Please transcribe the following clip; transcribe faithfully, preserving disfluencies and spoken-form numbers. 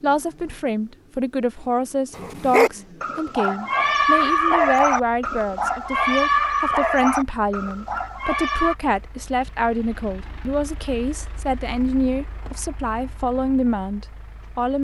Laws have been framed for the good of horses, dogs, and game. Nay, even the very wild birds of the field have their friends in Parliament. But the poor cat is left out in the cold. It was a case, said the engineer, of supply following demand. All